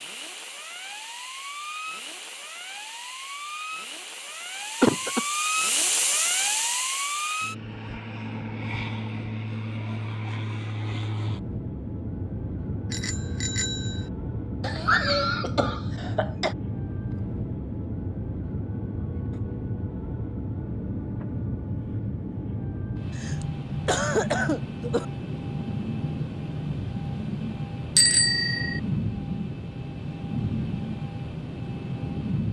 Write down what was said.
(no speech)